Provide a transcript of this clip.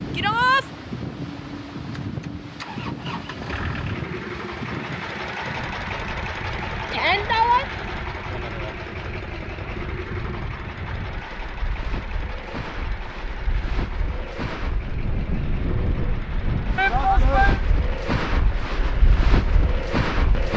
Get off! Yan tawag?